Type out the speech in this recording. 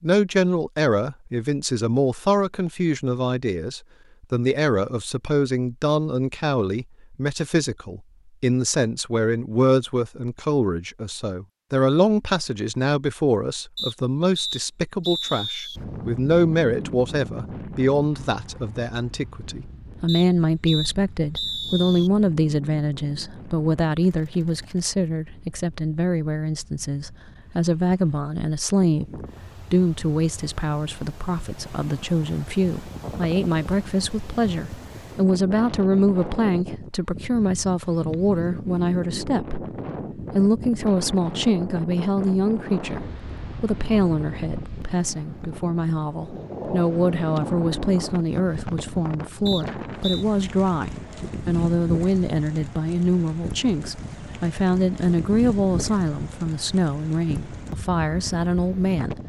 No general error evinces a more thorough confusion of ideas than the error of supposing Donne and Cowley metaphysical, in the sense wherein Wordsworth and Coleridge are so. There are long passages now before us of the most despicable trash, with no merit whatever beyond that of their antiquity. A man might be respected with only one of these advantages, but without either he was considered, except in very rare instances, as a vagabond and a slave, doomed to waste his powers for the profits of the chosen few. I ate my breakfast with pleasure, and was about to remove a plank to procure myself a little water when I heard a step, and looking through a small chink I beheld a young creature, with a pail on her head, passing before my hovel. No wood, however, was placed on the earth which formed the floor, but it was dry, and although the wind entered it by innumerable chinks, I found it an agreeable asylum from the snow and rain. A fire sat an old man,